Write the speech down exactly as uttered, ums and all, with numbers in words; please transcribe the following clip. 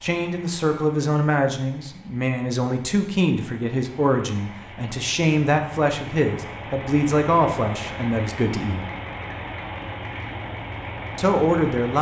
Chained in the circle of his own imaginings, man is only too keen to forget his origin and to shame that flesh of his that bleeds like all flesh and that is good to eat. So ordered their